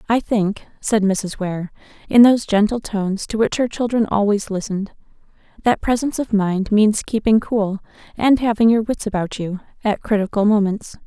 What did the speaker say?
"I think," said Mrs. Ware, in those gentle tones to which her children always listened, "that presence of mind means keeping cool and having your wits about you at critical moments.